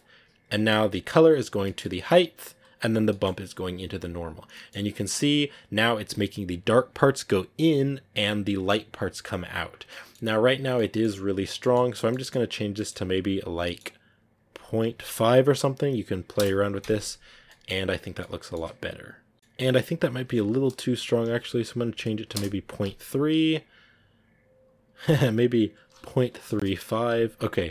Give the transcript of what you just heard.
And now the color is going to the height, and then the bump is going into the normal. And you can see now it's making the dark parts go in and the light parts come out. Now right now it is really strong, so I'm just going to change this to maybe like 0.5 or something. You can play around with this, and I think that looks a lot better. And I think that might be a little too strong actually, so I'm going to change it to maybe 0.3, maybe 0.35. Okay,